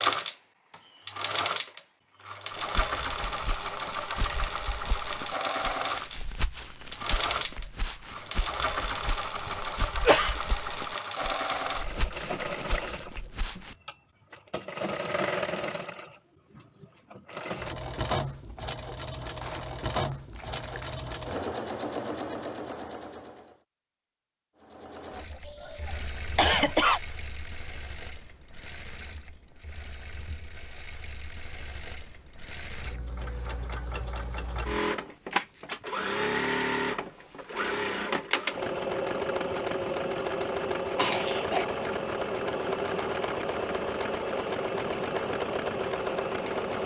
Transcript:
(no speech)